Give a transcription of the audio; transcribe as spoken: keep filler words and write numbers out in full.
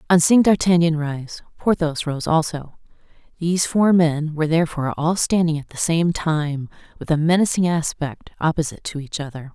On seeing D'Artagnan rise, Porthos rose also. These four men were therefore all standing at the same time, with a menacing aspect opposite to each other.